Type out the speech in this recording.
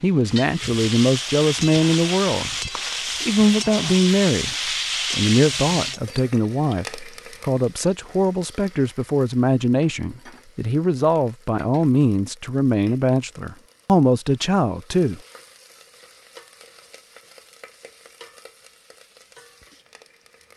He was naturally the most jealous man in the world, even without being married, and the mere thought of taking a wife called up such horrible specters before his imagination that he resolved by all means to remain a bachelor. Almost a child, too.